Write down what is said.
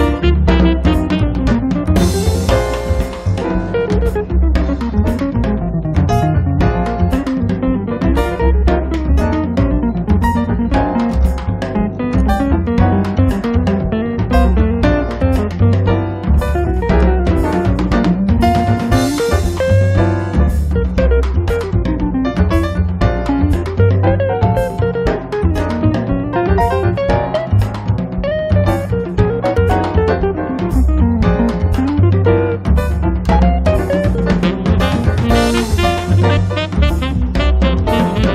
(no speech)